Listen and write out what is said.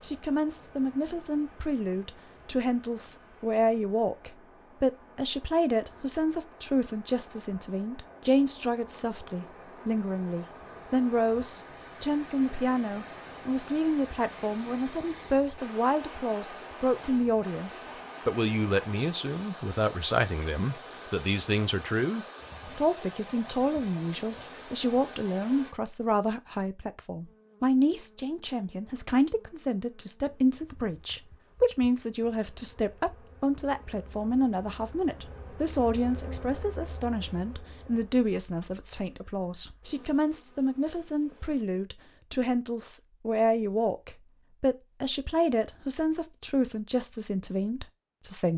She commenced the magnificent prelude to Handel's "Where'er You Walk." But as she played it, her sense of truth and justice intervened. Jane struck it softly, lingeringly; then rose, turned from the piano, and was leaving the platform when a sudden burst of wild applause broke from the audience. "But will you let me assume, without reciting them, that these things are true?" Tall figure seemed taller than usual as she walked alone across the rather high platform. "My niece, Jane Champion, has kindly consented to step into the bridge, which means that you will have to step up onto that platform in another half-minute." This audience expressed its astonishment in the dubiousness of its faint applause. She commenced the magnificent prelude to Handel's "Where'er You Walk." But as she played it, her sense of truth and justice intervened. To sing